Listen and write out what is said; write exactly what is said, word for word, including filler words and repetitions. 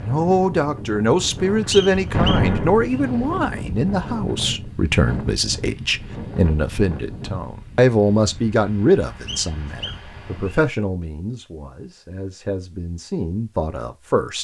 No, Doctor, no spirits of any kind, nor even wine in the house, returned Missus H. in an offended tone. The rival must be gotten rid of in some manner. The professional means was, as has been seen, thought of first.